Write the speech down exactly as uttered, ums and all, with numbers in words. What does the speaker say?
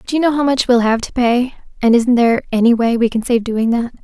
Do you know how much we'll have to pay? And isn't there any way we can save doing that?